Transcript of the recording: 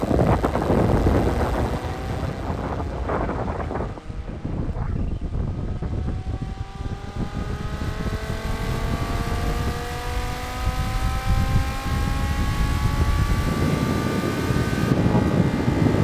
(no speech)